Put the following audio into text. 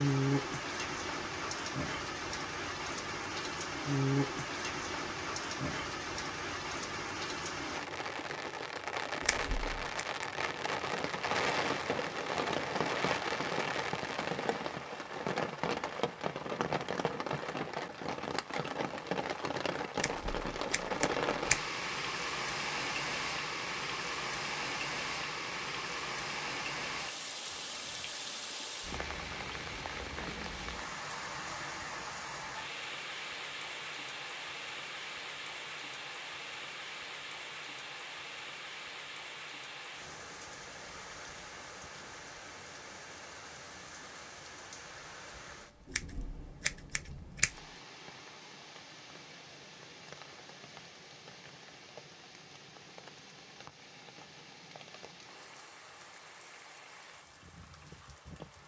(no speech)